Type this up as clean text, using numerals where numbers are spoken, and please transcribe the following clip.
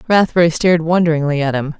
Rathbury stared wonderingly at him.